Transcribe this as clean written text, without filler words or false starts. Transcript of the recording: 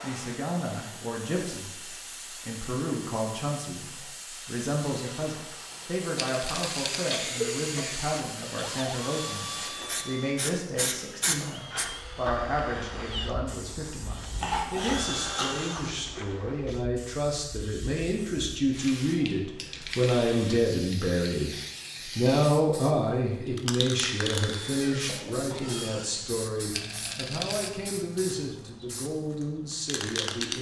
The sagana, or gypsy, in Peru called chansi, resembles a pheasant. Favored by a powerful tread and the rhythmic pattern of our Santa Rosans, we made this day 60 miles, but our average daily run was 50 miles. It is a strange story, and I trust that it may interest you to read it when I am dead and buried. Now I, Ignatia, have finished writing that story of how I came to visit the golden city of the